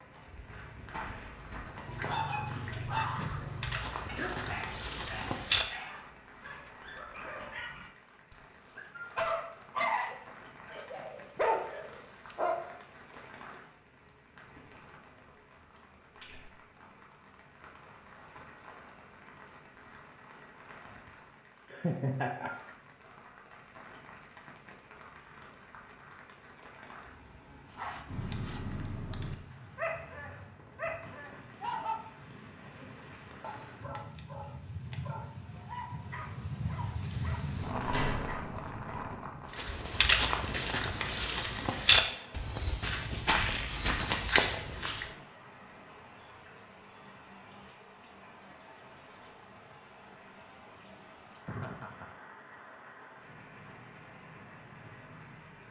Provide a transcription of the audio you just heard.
(no speech)